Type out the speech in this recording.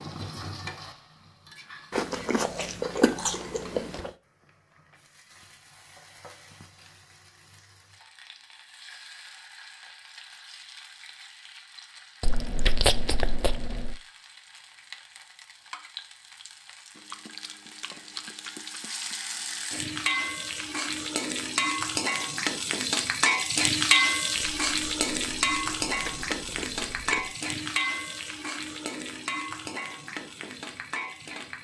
(no speech)